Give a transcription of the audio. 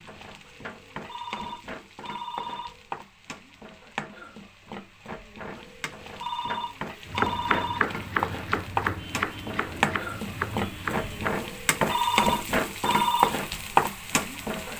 (no speech)